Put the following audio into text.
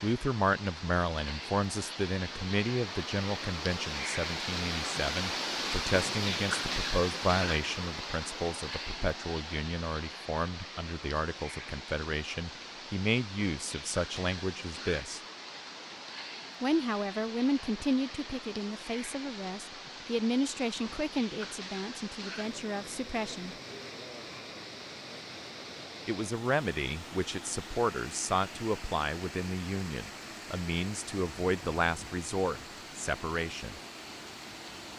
Luther Martin of Maryland informs us that in a committee of the General Convention in 1787, protesting against the proposed violation of the principles of the perpetual union already formed under the Articles of Confederation, he made use of such language as this. When, however, women continued to picket in the face of arrest, the administration quickened its advance into the venture of suppression. It was a remedy which its supporters sought to apply within the Union, a means to avoid the last resort, separation.